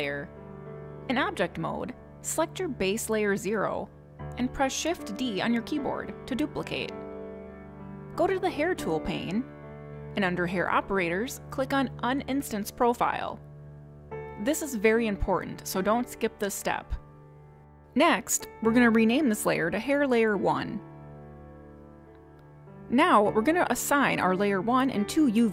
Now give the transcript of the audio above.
layer. In object mode, select your base layer 0 and press Shift-D on your keyboard to duplicate. Go to the Hair Tool pane, and under Hair Operators, click on Uninstance Profile. This is very important, so don't skip this step. Next, we're going to rename this layer to Hair Layer 1. Now, we're going to assign our Layer 1 and 2 UV